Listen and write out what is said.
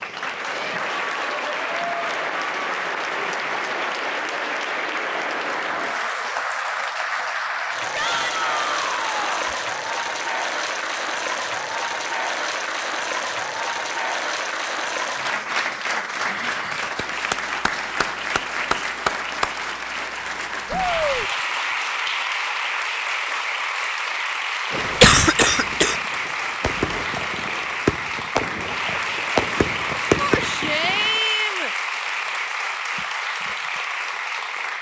For shame!